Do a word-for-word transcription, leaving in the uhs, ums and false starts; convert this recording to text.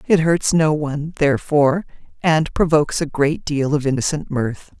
It hurts no one, therefore, and provokes a great deal of innocent mirth.